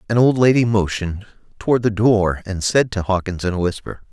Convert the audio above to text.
An old lady motioned toward the door and said to Hawkins in a whisper,